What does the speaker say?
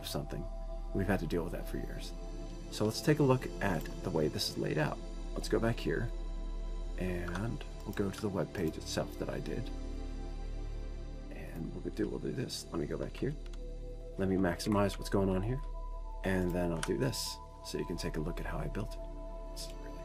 something. We've had to deal with that for years. So let's take a look at the way this is laid out. Let's go back here, and we'll go to the web page itself that I did. And we'll do this. Let me go back here. Let me maximize what's going on here. And then I'll do this, so you can take a look at how I built it.